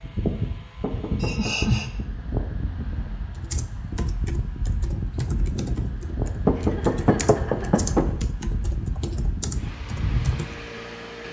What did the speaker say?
(no speech)